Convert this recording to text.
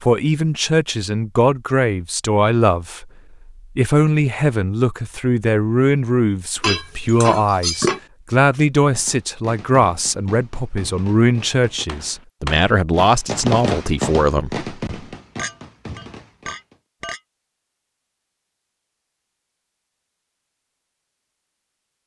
for even churches and God graves do I love. If only heaven looketh through their ruined roofs with pure eyes, gladly do I sit like grass and red poppies on ruined churches. The matter had lost its novelty for them.